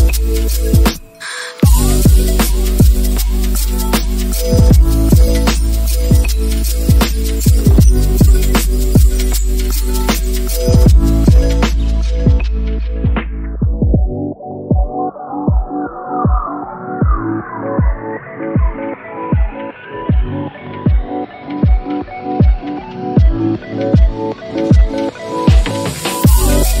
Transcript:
(no speech)